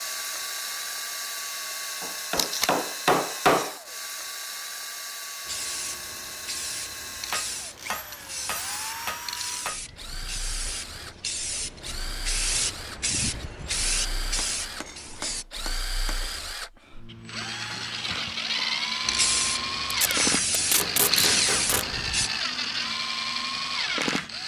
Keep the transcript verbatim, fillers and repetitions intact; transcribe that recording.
(no speech)